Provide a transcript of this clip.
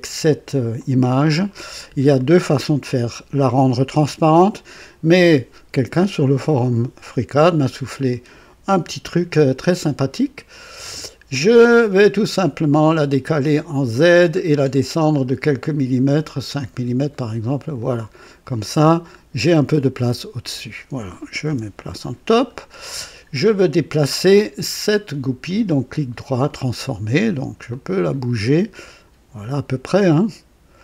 Cette image, il y a deux façons de faire, la rendre transparente, mais quelqu'un sur le forum FreeCAD m'a soufflé un petit truc très sympathique. Je vais tout simplement la décaler en Z et la descendre de quelques millimètres, 5 mm par exemple, voilà. Comme ça, j'ai un peu de place au-dessus. Voilà, je me place en top. Je veux déplacer cette goupille, donc clic droit, transformer, donc je peux la bouger. Voilà à peu près, hein.